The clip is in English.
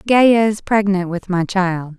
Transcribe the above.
Gaia is pregnant with my child.